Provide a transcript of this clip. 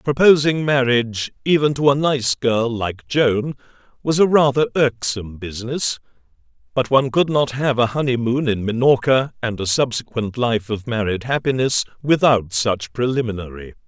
Proposing marriage, even to a nice girl like Joan, was a rather irksome business, but one could not have a honeymoon in Minorca and a subsequent life of married happiness without such preliminary.